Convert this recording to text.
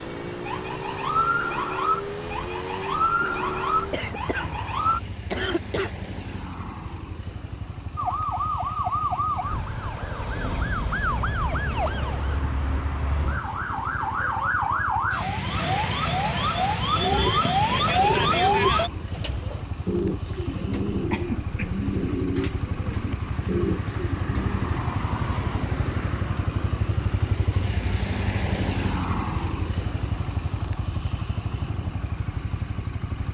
(no speech)